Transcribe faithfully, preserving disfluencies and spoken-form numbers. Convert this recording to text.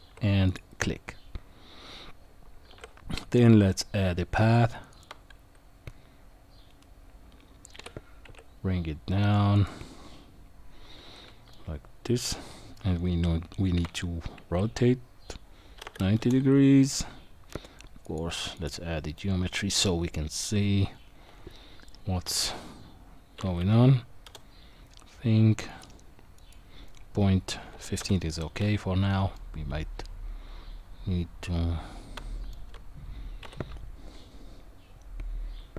and click. Then let's add a path, bring it down like this, and we know we need to rotate ninety degrees. Of course, let's add the geometry so we can see what's going on. I think point fifteen is okay for now. We might need to